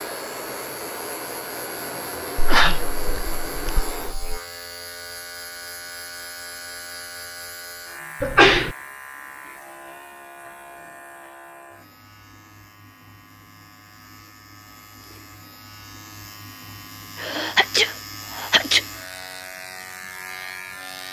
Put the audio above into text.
(no speech)